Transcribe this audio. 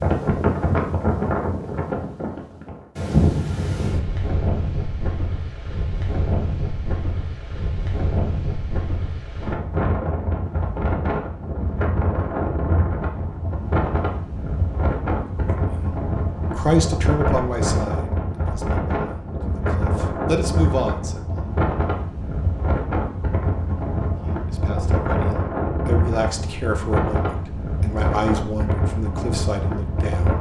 Christ, eternal upon my side, press me to the cliff. Let us move on, said Paul. He was past already. I relaxed care for a moment, and my eyes wandered from the cliffside and looked down.